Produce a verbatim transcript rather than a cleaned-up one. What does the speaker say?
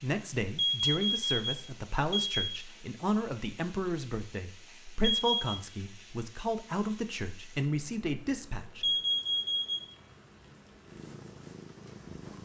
Next day, during the service at the palace church in honor of the emperor's birthday, Prince Volkonsky was called out of the church and received a dispatch